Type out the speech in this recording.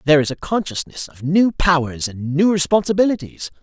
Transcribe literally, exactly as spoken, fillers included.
There is a consciousness of new powers and new responsibilities.